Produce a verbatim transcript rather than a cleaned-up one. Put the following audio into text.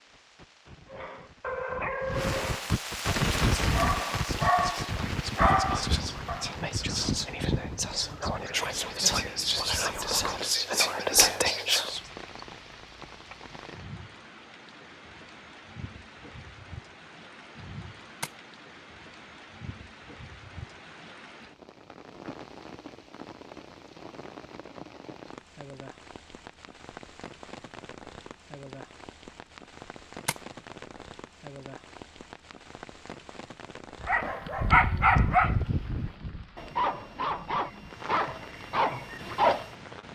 (no speech)